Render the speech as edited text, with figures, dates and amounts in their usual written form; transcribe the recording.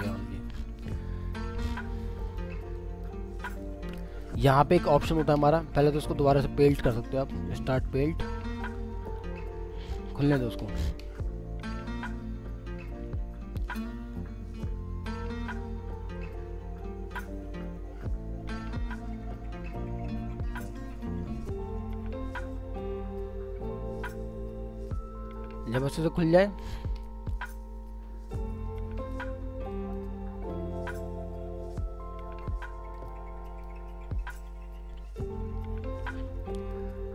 यहाँ पे एक ऑप्शन होता है हमारा, पहले तो उसको दोबारा से पेल्ट कर सकते हो आप, स्टार्ट पेल्ट, खुलने दो उसको। जब अच्छे से खुल जाए